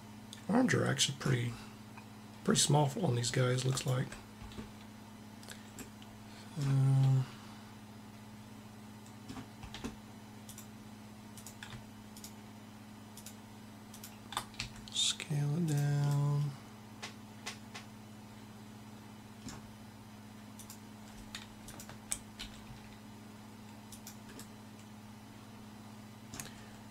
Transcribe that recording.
Arms are actually pretty small on these guys, looks like. Scale it down.